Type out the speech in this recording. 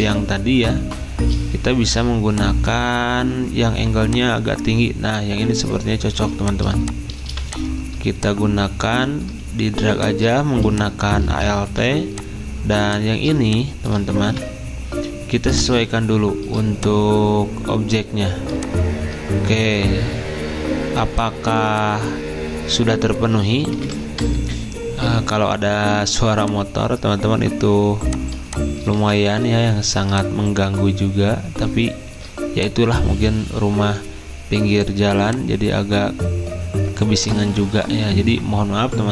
yang tadi ya, kita bisa menggunakan yang angle-nya agak tinggi. Nah, yang ini sepertinya cocok teman-teman. Kita gunakan, di drag aja menggunakan Alt, dan yang ini teman-teman kita sesuaikan dulu untuk objeknya. Oke, apakah sudah terpenuhi? Kalau ada suara motor teman-teman itu lumayan ya, yang sangat mengganggu juga, tapi ya itulah, mungkin rumah pinggir jalan jadi agak kebisingan juga ya, jadi mohon maaf teman-teman.